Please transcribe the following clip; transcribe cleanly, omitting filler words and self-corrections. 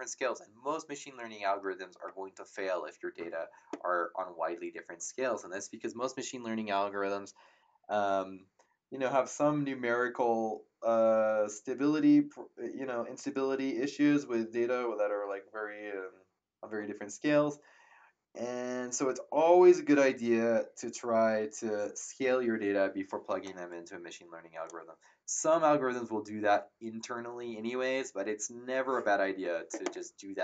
scales, and most machine learning algorithms are going to fail if your data are on widely different scales. And that's because most machine learning algorithms have some numerical stability, instability issues with data that are like on very different scales. And so it's always a good idea to try to scale your data before plugging them into a machine learning algorithm. Some algorithms will do that internally anyways, but it's never a bad idea to just do that